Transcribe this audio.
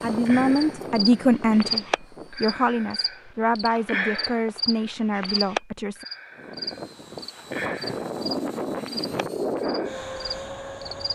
At this moment, a deacon entered. Your Holiness, the rabbis of the accursed nation are below, at your side.